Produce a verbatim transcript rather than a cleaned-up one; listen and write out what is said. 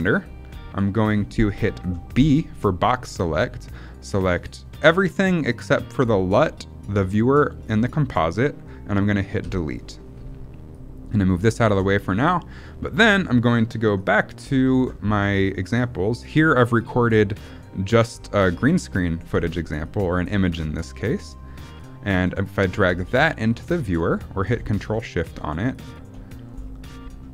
I'm going to hit B for box select, select everything except for the L U T, the viewer, and the composite, and I'm gonna hit delete. I'm gonna move this out of the way for now, but then I'm going to go back to my examples. Here I've recorded just a green screen footage example, or an image in this case. And if I drag that into the viewer, or hit Control Shift on it,